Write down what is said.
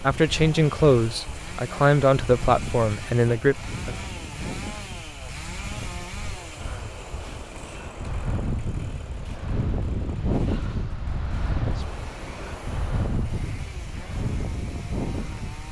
After changing clothes, I climbed onto the platform and in the grip